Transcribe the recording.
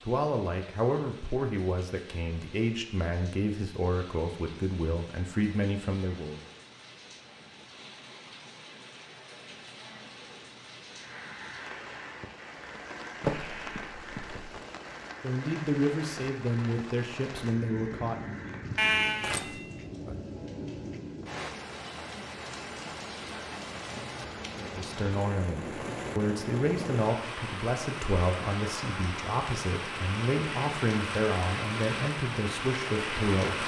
To all alike, however poor he was that came, the aged man gave his oracles with good will, and freed many from their woe. Indeed, the river saved them with their ships when they were caught. Eastern Orient, words they raised an altar to the Blessed 12 on the sea beach opposite, and laid offerings thereon, and then entered their swish-swift towboat.